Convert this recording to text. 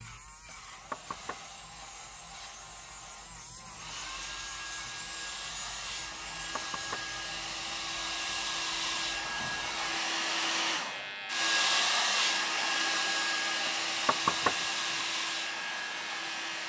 (no speech)